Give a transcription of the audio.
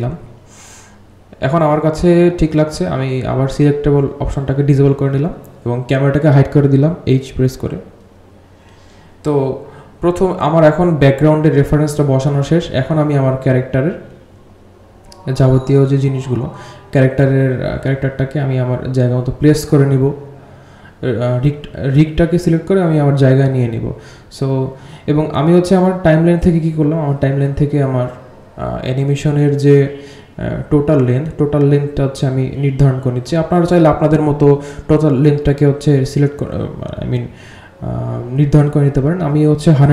এখন আমার কাছে ঠিক লাগছে, আমি আবার সিলেক্টেবল অপশনটাকে ডিসেবল করে নিলাম এবং ক্যামেরাটাকে হাইড করে দিলাম এইচ প্রেস করে। তো প্রথম আমার এখন ব্যাকগ্রাউন্ডের রেফারেন্সটা বসানো শেষ। এখন আমি আমার ক্যারেক্টারের যাবতীয় যে জিনিসগুলো ক্যারেক্টারটাকে আমি আমার জায়গা মতো প্লেস করে নিব। রিগটাকে সিলেক্ট করে আমি আমার জায়গায় নিয়ে নিব। সো এবং আমি হচ্ছে আমার টাইমলাইন থেকে কি করলাম, আমার টাইমলাইন থেকে আমার অ্যানিমেশনের যে টোটাল লেন্থটা হচ্ছে আমি নির্ধারণ করে নিচ্ছি। আপনারা চাইলে আপনাদের মতো টোটাল লেন্থটাকে হচ্ছে সিলেক্ট নির্ধারণ করে নিতে পারেন। আমি হচ্ছে